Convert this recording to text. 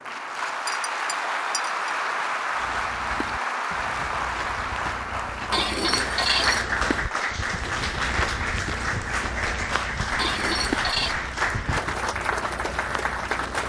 (no speech)